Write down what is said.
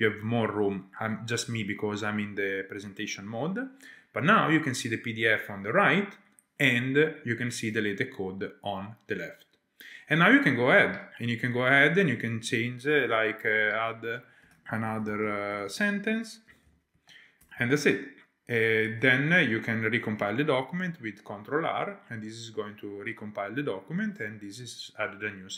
you have more room. Just me, because I'm in the presentation mode. But now you can see the PDF on the right, and you can see the LaTeX code on the left. And now you can go ahead, and you can change, like add another sentence, and that's it. Then you can recompile the document with Ctrl+R, and this is going to recompile the document, and this is added a new